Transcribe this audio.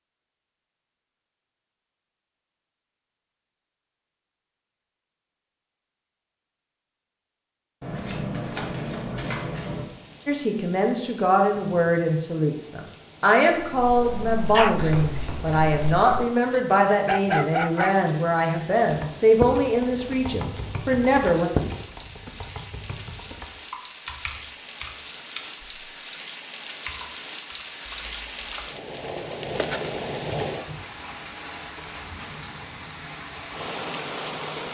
He commends to God in a word and salutes them. I am called Mabonigrain, but I am not remembered by that name in any land where I have been, save only in this region, for never was